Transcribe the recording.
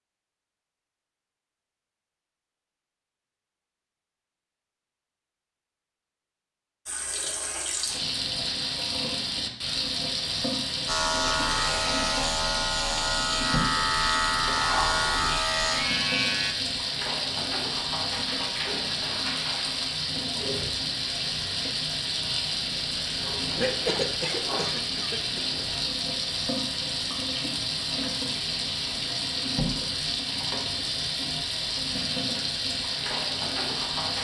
(no speech)